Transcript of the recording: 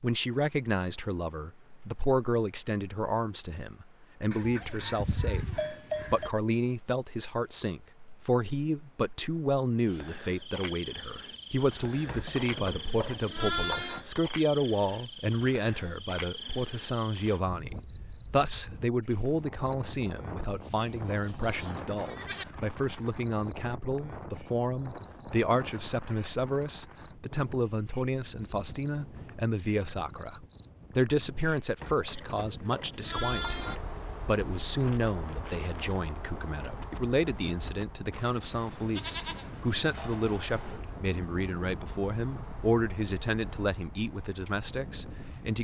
When she recognized her lover, the poor girl extended her arms to him, and believed herself safe. But Carlini felt his heart sink, for he but too well knew the fate that awaited her. He was to leave the city by the Porta del Popolo, skirt the outer wall, and re-enter by the Porta San Giovanni. Thus they would behold the Colosseum without finding their impressions dulled, by first looking on the Capitol, the Forum, the Arch of Septimus Severus, the Temple of Antonius and Faustina, and the Via Sacra. Their disappearance at first caused much disquiet, but it was soon known that they had joined Cucumetto. He related the incident to the Count of San Felice, who sent for the little shepherd, made him read and write before him, ordered his attendant to let him eat with the domestics, and to